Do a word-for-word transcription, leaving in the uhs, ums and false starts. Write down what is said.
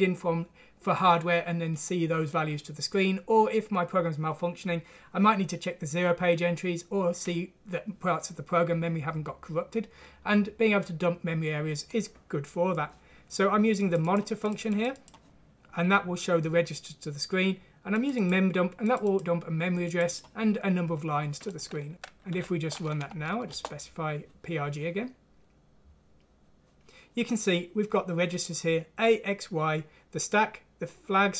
in from for hardware and then see those values to the screen. Or if my program's malfunctioning, I might need to check the zero page entries or see that parts of the program memory haven't got corrupted. And being able to dump memory areas is good for that. So I'm using the monitor function here, and that will show the registers to the screen. And I'm using memdump, and that will dump a memory address and a number of lines to the screen. And if we just run that now, I just specify P R G again. You can see we've got the registers here, A, X, Y, the stack, the flags